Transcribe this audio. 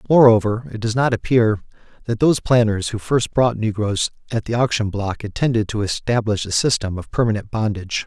Moreover, it does not appear that those planters who first brought Negroes at the auction block intended to establish a system of permanent bondage.